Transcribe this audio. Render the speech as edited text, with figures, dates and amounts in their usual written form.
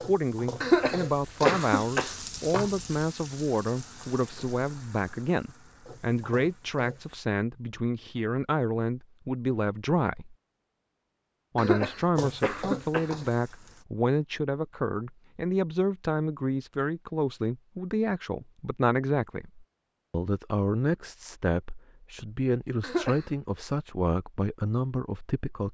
Accordingly, in about 5 hours all that mass of water would have swept back again, and great tracts of sand between here and Ireland would be left dry. Modern astronomers have calculated back when it should have occurred, and the observed time agrees very closely with the actual, but not exactly. That our next step should be an illustrating of such work by a number of typical